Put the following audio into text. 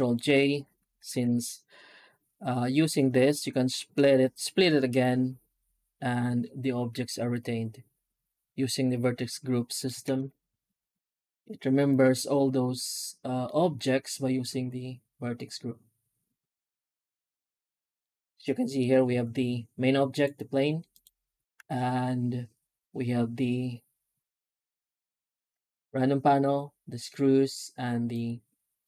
Ctrl-J, since using this you can split it again, and the objects are retained. Using the vertex group system, it remembers all those objects by using the vertex group. As you can see here, we have the main object, the plane, and we have the random panel, the screws, and the